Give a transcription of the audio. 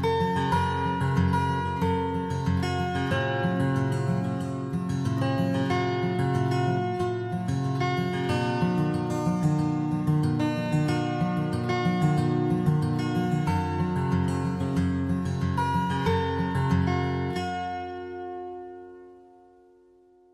(no speech)